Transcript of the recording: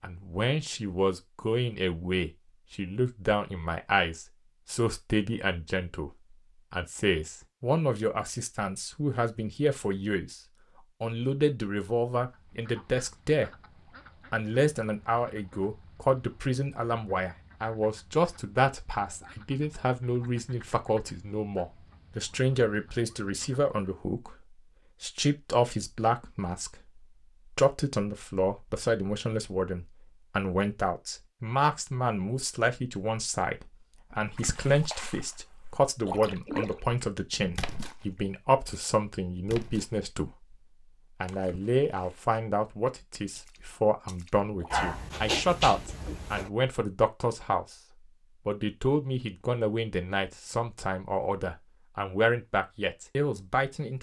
And when she was going away, she looked down in my eyes, so steady and gentle, and says, "One of your assistants who has been here for years unloaded the revolver in the desk there, and less than an hour ago caught the prison alarm wire. I was just to that pass. I didn't have no reasoning faculties no more." The stranger replaced the receiver on the hook, stripped off his black mask, dropped it on the floor beside the motionless warden, and went out. The masked man moved slightly to one side, and his clenched fist caught the warden on the point of the chin. "You've been up to something you know business to, and I lay I'll find out what it is before I'm done with you." I shot out and went for the doctor's house, but they told me he'd gone away in the night sometime or other and weren't back yet. Nails biting into